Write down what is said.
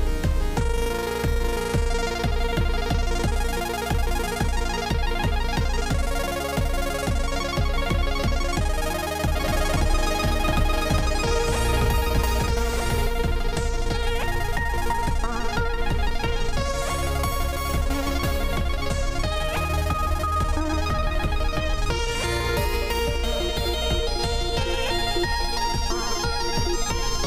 (no speech)